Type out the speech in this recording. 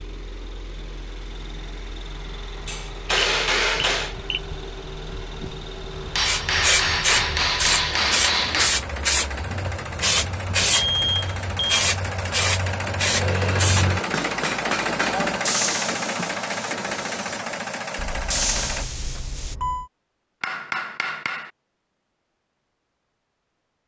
(no speech)